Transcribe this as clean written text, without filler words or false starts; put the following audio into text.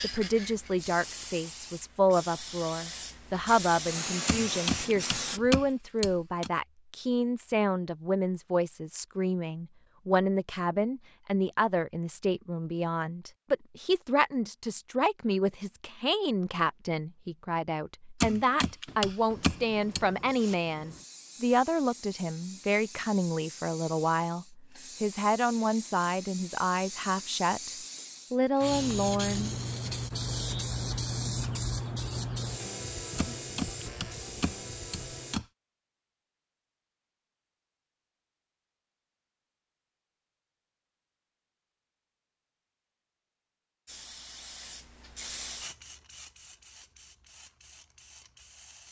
The prodigiously dark space was full of uproar, the hubbub and confusion pierced through and through by that keen sound of women's voices screaming, one in the cabin and the other in the stateroom beyond. "But he threatened to strike me with his cane, Captain," he cried out, "and that I won't stand from any man." The other looked at him very cunningly for a little while, his head on one side and his eyes half shut, little and lorn.